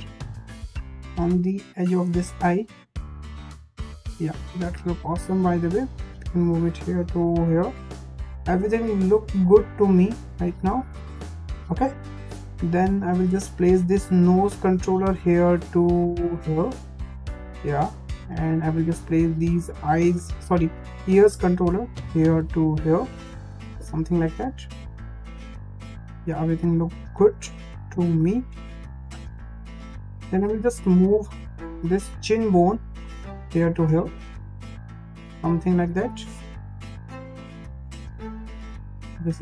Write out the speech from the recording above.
on the edge of this eye. Yeah, that looks awesome. By the way, you can move it here to here. Everything looks good to me right now. Okay, then I will just place this nose controller here to here. Yeah, and I will just place these ears controller here to here, something like that. Yeah, everything looks good to me. Then I will just move this chin bone here to here, something like that.